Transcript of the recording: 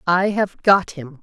I have got him.